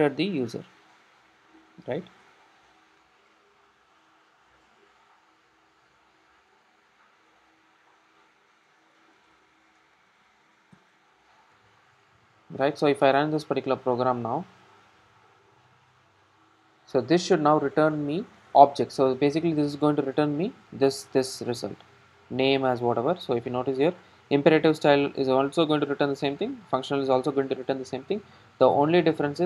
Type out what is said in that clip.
the user, right? Right, so if I run this particular program now, so this should now return me object. So basically this is going to return me this result, name as whatever. So if you notice here, imperative style is also going to return the same thing, functional is also going to return the same thing. The only difference is